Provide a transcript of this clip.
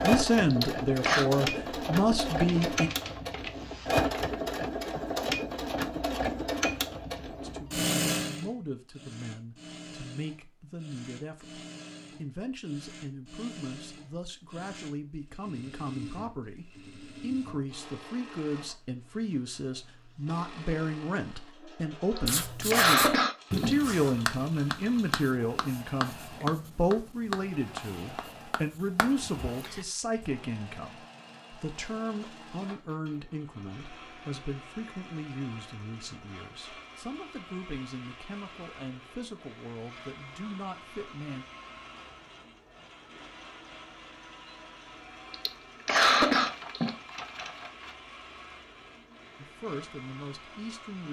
This end, therefore, must be... to motive to the men to make the needed effort. Inventions and improvements, thus gradually becoming common property, increase the free goods and free uses not bearing rent and open to everyone. Material income and immaterial income are both related to and reducible to psychic income. The term unearned increment has been frequently used in recent years. Some of the groupings in the chemical and physical world that do not fit man. First, in the most eastern